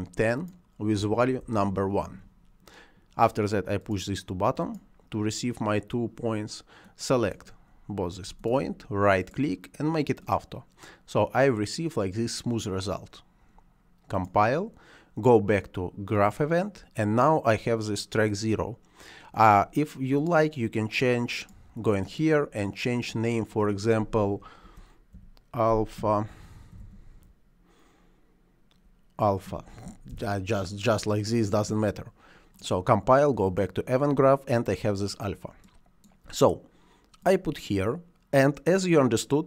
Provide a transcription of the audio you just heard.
10 with value number 1. After that, I push these two buttons to receive my 2 points. Select both this point, right click and make it auto. So I receive like this smooth result. Compile, go back to graph event, and now I have this track 0. If you like, you can change, go in here and change name, for example, alpha, just like this, doesn't matter. So compile, go back to event graph, and I have this alpha. So I put here, and as you understood,